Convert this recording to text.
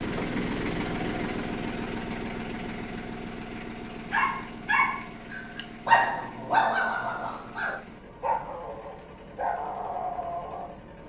(no speech)